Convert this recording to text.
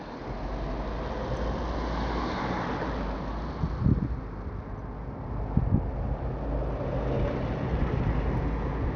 (no speech)